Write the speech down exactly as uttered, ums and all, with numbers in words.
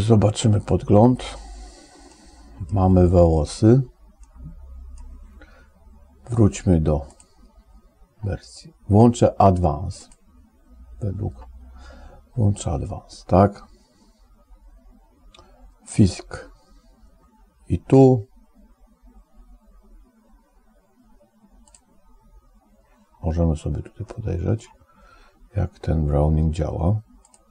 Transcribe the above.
Zobaczymy podgląd. Mamy wałosy. Wróćmy do wersji. Włączę Advanced. Według włączę Advanced, tak? Fisk. I tu możemy sobie tutaj podejrzeć, jak ten Browning działa.